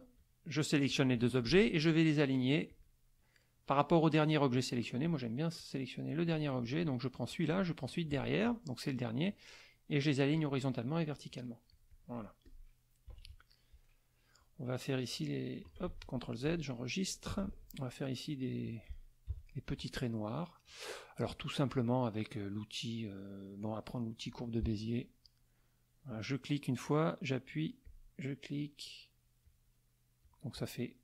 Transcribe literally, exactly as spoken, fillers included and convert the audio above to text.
je sélectionne les deux objets et je vais les aligner par rapport au dernier objet sélectionné. Moi j'aime bien sélectionner le dernier objet, donc je prends celui-là, je prends celui de derrière, donc c'est le dernier, et je les aligne horizontalement et verticalement. Voilà. On va faire ici les... Hop, contrôle Z, j'enregistre. On va faire ici des... des petits traits noirs. Alors tout simplement avec l'outil, euh, bon, on va prendre l'outil courbe de Bézier. Voilà, je clique une fois, j'appuie, je clique. Donc ça fait